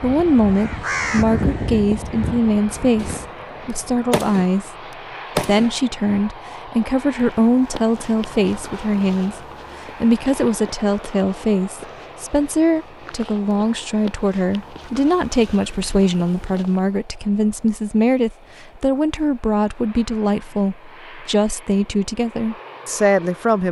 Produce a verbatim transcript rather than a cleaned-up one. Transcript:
For one moment, Margaret gazed into the man's face with startled eyes. Then she turned and covered her own telltale face with her hands. And because it was a telltale face, Spencer took a long stride toward her. It did not take much persuasion on the part of Margaret to convince Missus Meredith that a winter abroad would be delightful, just they two together. Sadly from him